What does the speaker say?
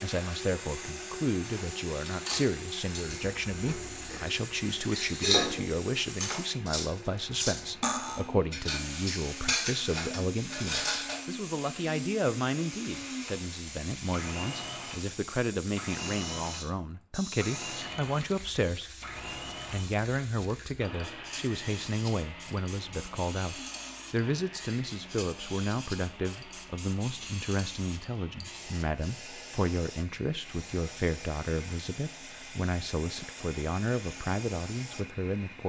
As I must therefore conclude that you are not serious in your rejection of me, I shall choose to attribute it to your wish of increasing my love by suspense, according to the usual practice of elegant females." "This was a lucky idea of mine indeed," said Mrs. Bennet more than once, as if the credit of making it rain were all her own. "Come, Kitty, I want you upstairs." And gathering her work together, she was hastening away, when Elizabeth called out. Their visits to Mrs. Phillips were now productive of the most interesting intelligence. "Madam, for your interest with your fair daughter Elizabeth, when I solicit for the honour of a private audience with her in the